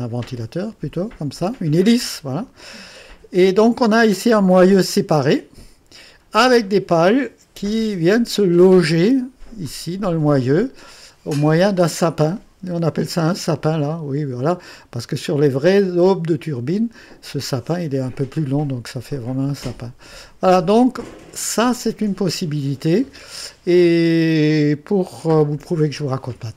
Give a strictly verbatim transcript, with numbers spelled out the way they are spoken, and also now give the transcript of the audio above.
Un ventilateur plutôt, comme ça, une hélice, voilà. Et donc on a ici un moyeu séparé, avec des pales qui viennent se loger ici dans le moyeu, au moyen d'un sapin. Et on appelle ça un sapin là, oui voilà, parce que sur les vraies aubes de turbine, ce sapin il est un peu plus long, donc ça fait vraiment un sapin. Voilà, donc ça c'est une possibilité, et pour euh, vous prouver que je vous raconte pas